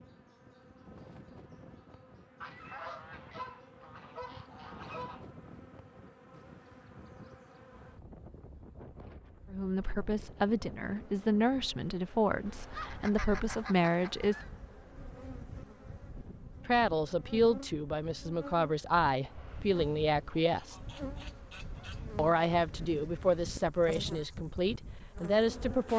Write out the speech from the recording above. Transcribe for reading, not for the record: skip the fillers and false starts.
For whom the purpose of a dinner is the nourishment it affords, and the purpose of marriage is... Traddles, appealed to by Mrs. Micawber's eye, feelingly acquiesced. All I have to do before this separation is complete, and that is to perform